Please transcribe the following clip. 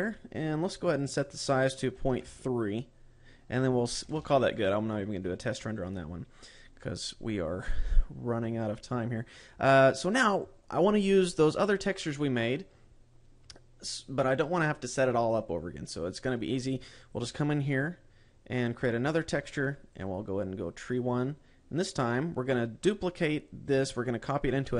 and let's go ahead and set the size to 0.3, and then we'll call that good. I'm not even going to do a test render on that one because we are running out of time here. So now I want to use those other textures we made, but I don't want to have to set it all up over again, so it's going to be easy. We'll just come in here and create another texture, and we'll go ahead and go tree 1, and this time we're going to duplicate this. We're going to copy it into